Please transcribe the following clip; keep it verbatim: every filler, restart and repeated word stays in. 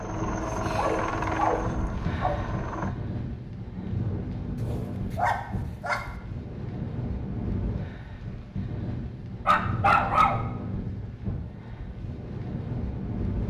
(no speech)